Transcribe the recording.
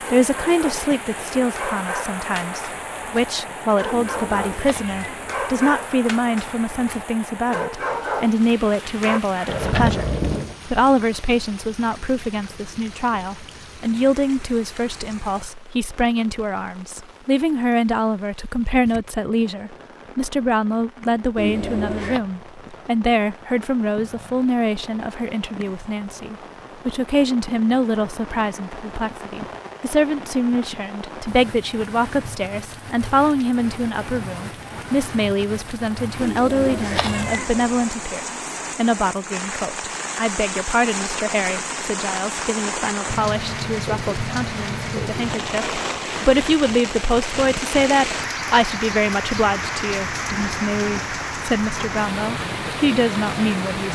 There is a kind of sleep that steals upon us sometimes, which, while it holds the body prisoner, does not free the mind from a sense of things about it, and enable it to ramble at its pleasure. But Oliver's patience was not proof against this new trial, and yielding to his first impulse, he sprang into her arms. Leaving her and Oliver to compare notes at leisure, Mr. Brownlow led the way into another room, and there heard from Rose the full narration of her interview with Nancy, which occasioned him no little surprise and perplexity. The servant soon returned, to beg that she would walk upstairs, and following him into an upper room, Miss Maylie was presented to an elderly gentleman of benevolent appearance, in a bottle-green coat. "I beg your pardon, Mr. Harry," said Giles, giving a final polish to his ruffled countenance with the handkerchief, "but if you would leave the postboy to say that, I should be very much obliged to you." "Miss Maylie," said Mr. Brownlow, "he does not mean what he